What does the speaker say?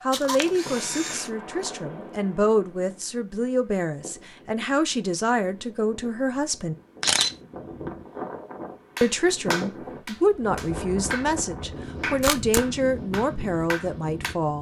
How the lady forsook Sir Tristram, and bode with Sir Bleoberis, and how she desired to go to her husband. Sir Tristram would not refuse the message, for no danger nor peril that might fall.